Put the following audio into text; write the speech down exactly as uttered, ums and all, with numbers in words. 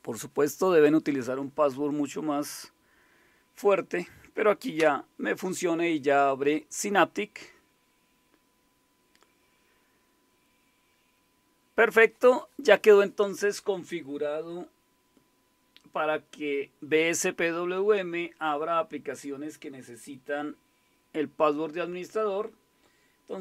Por supuesto deben utilizar un password mucho más fuerte, pero aquí ya me funciona y ya abre Synaptic. Perfecto, ya quedó entonces configurado para que B S P W M abra aplicaciones que necesitan el password de administrador.